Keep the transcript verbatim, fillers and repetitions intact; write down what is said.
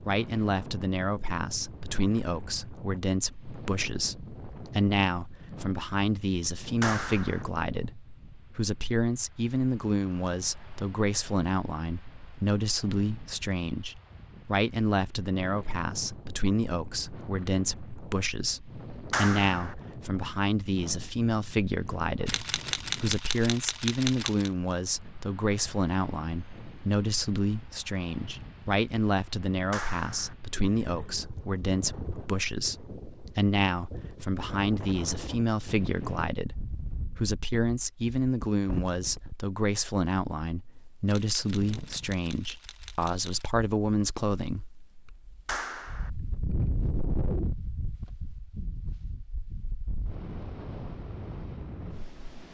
Right and left of the narrow pass between the oaks were dense bushes, and now from behind these a female figure glided, whose appearance even in the gloom was, though graceful in outline, noticeably strange. Right and left of the narrow pass between the oaks were dense bushes, and now from behind these a female figure glided, whose appearance even in the gloom was, though graceful in outline, noticeably strange. Right and left of the narrow pass between the oaks were dense bushes, and now from behind these a female figure glided, whose appearance even in the gloom was, though graceful in outline, noticeably strange. Oz was part of a woman's clothing.